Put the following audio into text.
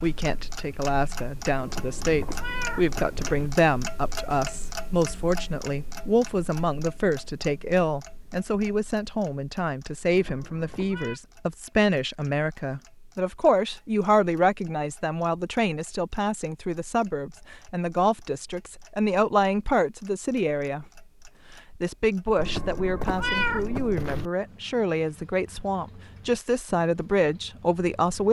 We can't take Alaska down to the States. We've got to bring them up to us. Most fortunately, Wolf was among the first to take ill, and so he was sent home in time to save him from the fevers of Spanish America. But of course, you hardly recognize them while the train is still passing through the suburbs and the golf districts and the outlying parts of the city area. This big bush that we were passing through, you remember it, surely as the Great Swamp, just this side of the bridge over the Ossawin.